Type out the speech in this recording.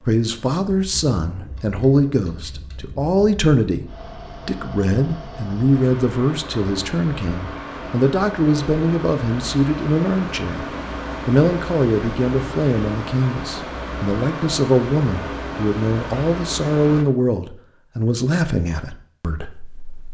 Praise Father, Son, and Holy Ghost to all eternity. Dick read and reread the verse till his turn came, and the doctor was bending above him, seated in an armchair. The melancholia began to flame on the canvas, in the likeness of a woman who had known all the sorrow in the world and was laughing at it.